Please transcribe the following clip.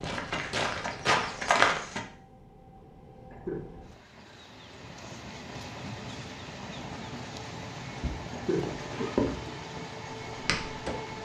(no speech)